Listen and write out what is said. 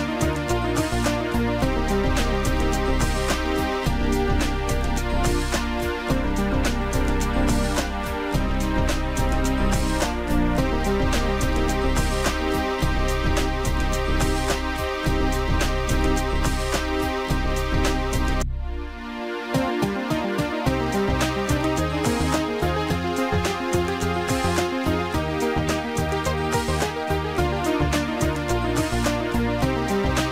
(no speech)